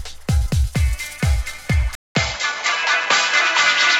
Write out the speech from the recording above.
(no speech)